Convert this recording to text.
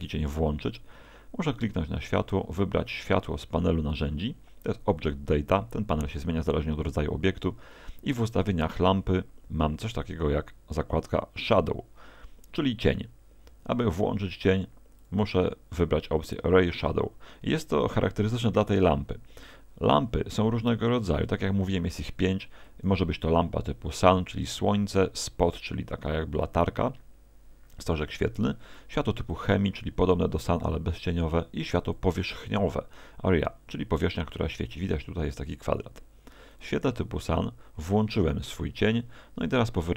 dzień włączyć, można kliknąć na światło, wybrać światło z panelu narzędzi, to jest Object Data, ten panel się zmienia zależnie od rodzaju obiektu i w ustawieniach lampy mam coś takiego jak zakładka Shadow, czyli cień. Aby włączyć cień, muszę wybrać opcję Ray Shadow. Jest to charakterystyczne dla tej lampy. Lampy są różnego rodzaju, tak jak mówiłem, jest ich 5. Może być to lampa typu Sun, czyli słońce, Spot, czyli taka jakby latarka, stożek świetlny, światło typu Chemii, czyli podobne do Sun, ale bezcieniowe i światło powierzchniowe, Area, czyli powierzchnia, która świeci. Widać, tutaj jest taki kwadrat. W świetle typu Sun włączyłem swój cień, no i teraz po